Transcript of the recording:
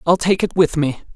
I'll take it with me.